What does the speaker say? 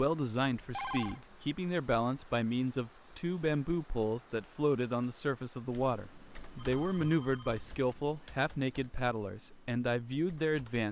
well designed for speed, keeping their balance by means of 2 bamboo poles that floated on the surface of the water. They were maneuvered by skillful, half-naked paddlers, and I viewed their advance